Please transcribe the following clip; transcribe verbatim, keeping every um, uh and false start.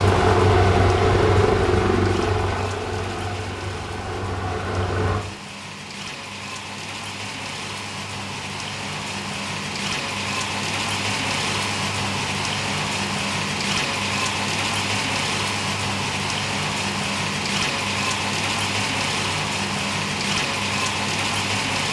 (no speech)